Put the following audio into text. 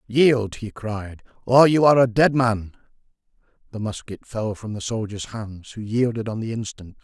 "Yield," he cried, "or you are a dead man." The musket fell from the soldier's hands, who yielded on the instant,